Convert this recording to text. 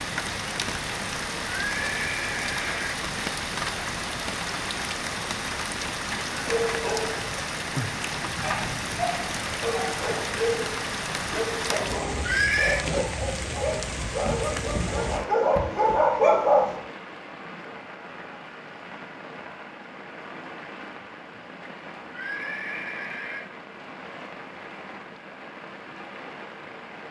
(no speech)